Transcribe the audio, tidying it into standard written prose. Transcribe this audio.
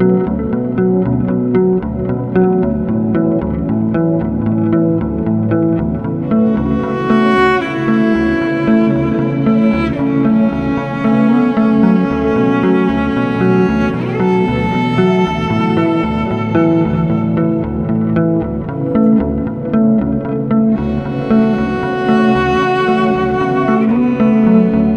(no speech)